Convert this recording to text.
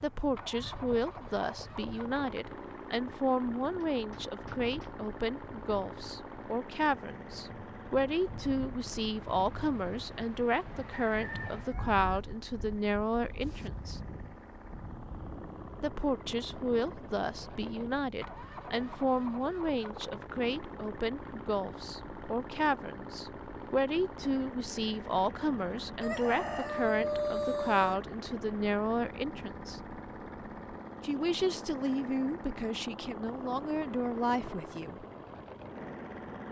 The porches will thus be united, and form one range of great open gulfs, or caverns, ready to receive all comers and direct the current of the crowd into the narrower entrance. The porches will thus be united, and form one range of great open gulfs, or caverns, ready to receive all comers and direct the current of the crowd into the narrower entrance. She wishes to leave you because she can no longer endure life with you.